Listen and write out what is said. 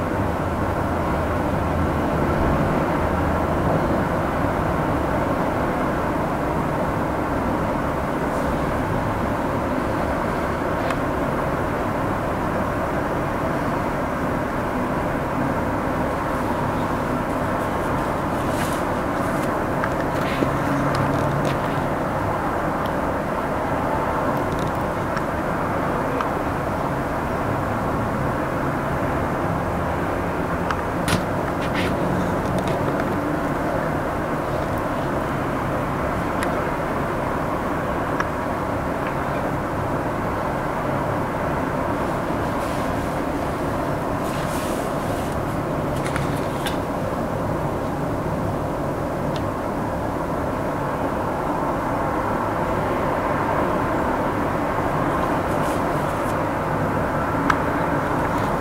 (no speech)